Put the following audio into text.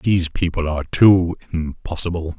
These people are too impossible.